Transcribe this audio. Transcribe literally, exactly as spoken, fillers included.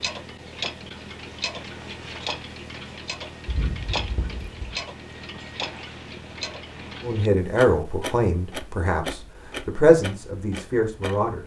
One-headed arrow proclaimed, perhaps, the presence of these fierce marauders.